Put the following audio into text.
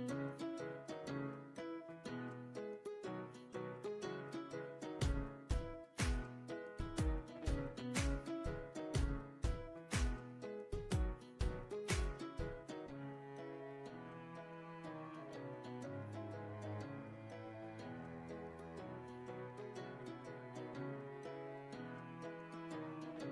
(no speech)